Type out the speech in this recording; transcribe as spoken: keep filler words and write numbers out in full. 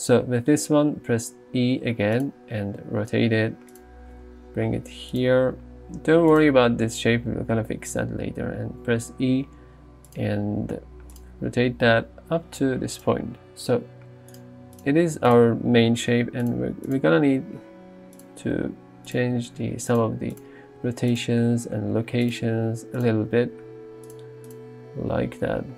So with this one, press E again and rotate it, bring it here. Don't worry about this shape, we're gonna fix that later. And press E and rotate that up to this point. So it is our main shape, and we're, we're gonna need to change the some of the rotations and locations a little bit like that.